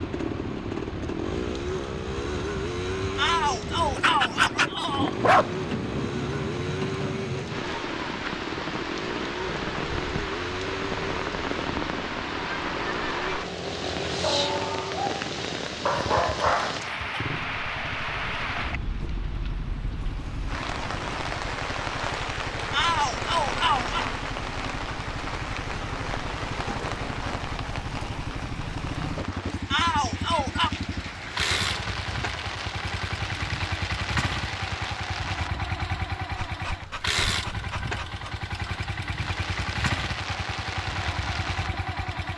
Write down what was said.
(no speech)